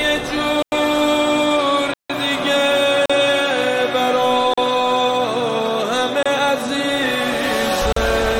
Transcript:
(no speech)